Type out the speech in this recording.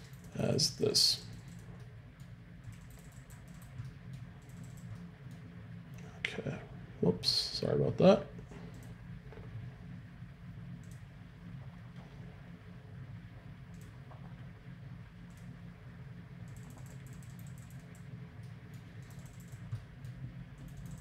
as this. Okay, whoops, sorry about that.